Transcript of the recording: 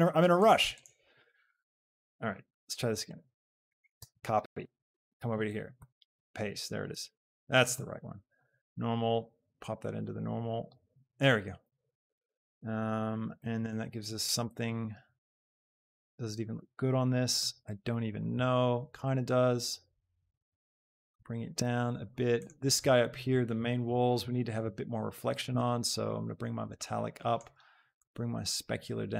I'm in a rush. All right, let's try this again. Copy. Come over to here. Paste. There it is. That's the right one. Normal. Pop that into the normal. There we go. And then that gives us something. Does it even look good on this? I don't even know. Kind of does. Bring it down a bit. This guy up here, the main walls, we need to have a bit more reflection on. So I'm going to bring my metallic up, bring my specular